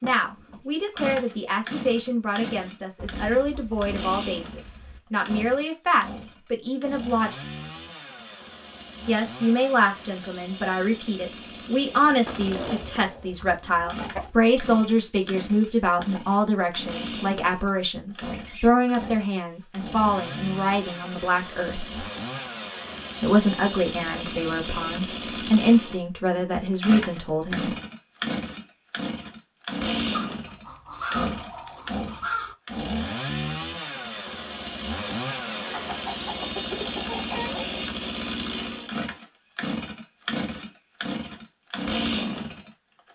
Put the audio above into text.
Now, we declare that the accusation brought against us is utterly devoid of all basis, not merely of fact, but even of logic. Yes, you may laugh, gentlemen, but I repeat it. We honest thieves detest these reptiles. Gray soldiers' figures moved about in all directions, like apparitions, throwing up their hands and falling and writhing on the black earth. It was an ugly errand they were upon, an instinct rather that his reason told him.